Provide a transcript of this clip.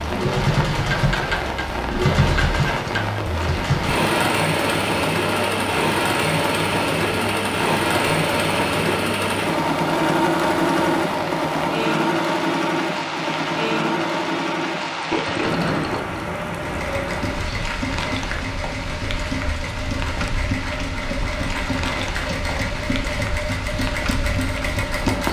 (no speech)